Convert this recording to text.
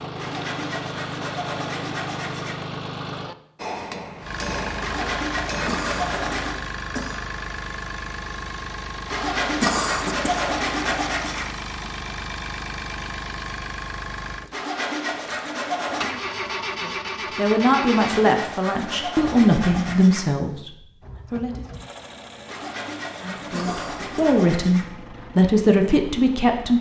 There would not be much left for lunch. Or nothing themselves. For letters all written, letters that are fit to be kept and